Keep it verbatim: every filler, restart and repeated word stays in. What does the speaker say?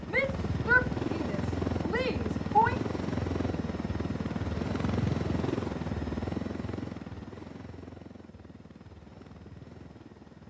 Mister Penis, please point.